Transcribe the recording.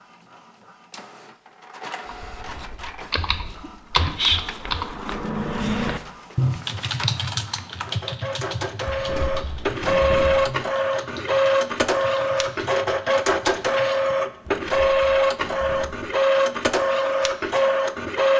(no speech)